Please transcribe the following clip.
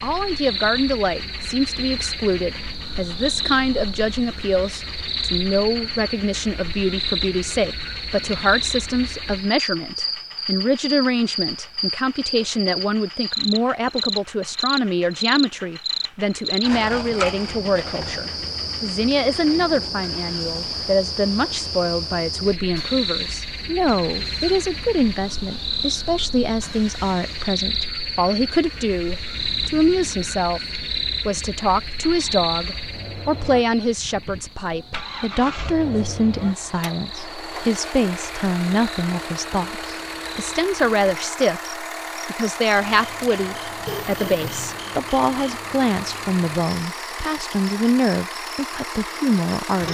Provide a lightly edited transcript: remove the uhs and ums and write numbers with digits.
All idea of garden delight seems to be excluded, as this kind of judging appeals to no recognition of beauty for beauty's sake, but to hard systems of measurement and rigid arrangement and computation that one would think more applicable to astronomy or geometry than to any matter relating to horticulture. Zinnia is another fine annual that has been much spoiled by its would-be improvers. No, it is a good investment, especially as things are at present. All he could do to amuse himself was to talk to his dog or play on his shepherd's pipe. The doctor listened in silence, his face telling nothing of his thoughts. The stems are rather stiff because they are half woody at the base. The ball has glanced from the bone, passed under the nerve, and cut the femoral artery.